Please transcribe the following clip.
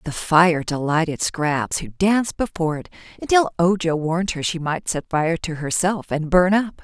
The fire delighted Scraps, who danced before it until Ojo warned her she might set fire to herself and burn up.